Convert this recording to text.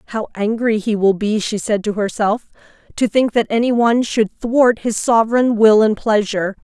"How angry he will be," she said to herself, "to think that anyone should thwart his sovereign will and pleasure."